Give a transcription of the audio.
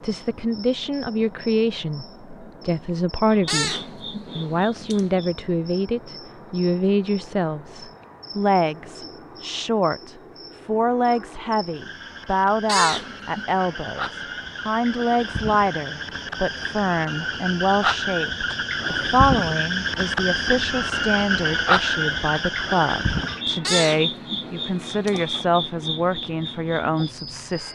'Tis the condition of your creation. Death is a part of you, and whilst you endeavor to evade it, you evade yourselves. Legs short, forelegs heavy, bowed out at elbows, hind legs lighter, but firm and well-shaped. The following is the official standard issued by the club. Today, you consider yourself as working for your own subsistence.